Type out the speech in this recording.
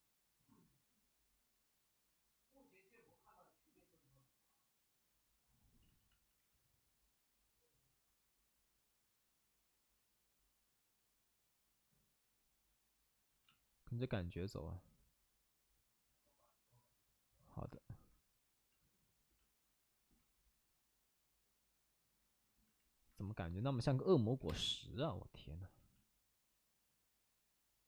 目前见我看到的曲面就这么跟着感觉走啊。好的。怎么感觉那么像个恶魔果实啊！我天哪！